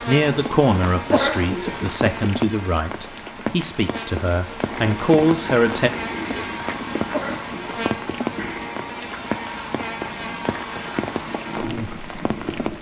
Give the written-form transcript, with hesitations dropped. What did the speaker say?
Near the corner of the street, the second to the right, he speaks to her and calls her attention.